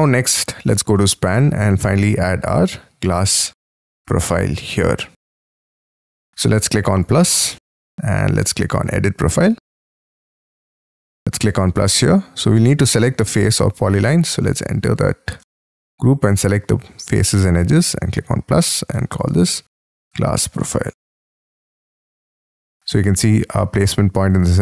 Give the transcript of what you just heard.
Now next, let's go to span and finally add our glass profile here. So let's click on plus and let's click on edit profile. Let's click on plus here. So we need to select the face of polyline. So let's enter that group and select the faces and edges and click on plus and call this glass profile. So you can see our placement point in this